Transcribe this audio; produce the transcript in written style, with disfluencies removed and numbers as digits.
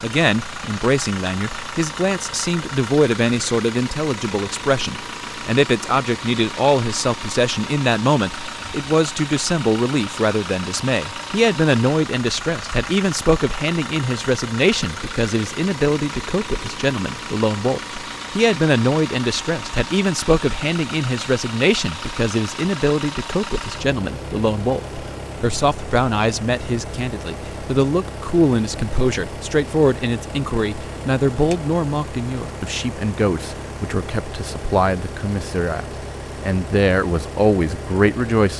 Again, embracing Lanyard, his glance seemed devoid of any sort of intelligible expression, and if its object needed all his self-possession in that moment, it was to dissemble relief rather than dismay. He had been annoyed and distressed, had even spoke of handing in his resignation because of his inability to cope with this gentleman, the Lone Wolf. He had been annoyed and distressed, had even spoke of handing in his resignation because of his inability to cope with this gentleman, the Lone Wolf. Her soft brown eyes met his candidly, with a look cool in its composure, straightforward in its inquiry, neither bold nor mock demure. Of sheep and goats, which were kept to supply the commissariat, and there was always great rejoicing